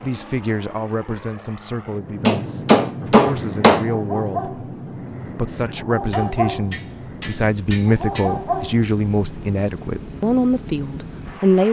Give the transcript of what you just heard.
These figures all represent some circle of events, of forces in the real world. But such representation, besides being mythical, is usually most inadequate. On the field, and they